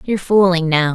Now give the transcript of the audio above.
You're fooling now.